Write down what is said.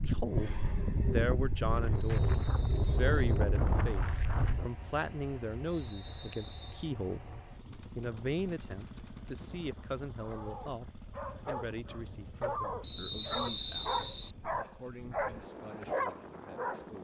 Behold, there were John and Dorothy, very red in the face from flattening their noses against the keyhole, in a vain attempt to see if Cousin Helen were up and ready to receive company. Of these, Alick, according to the Scottish law, had exposed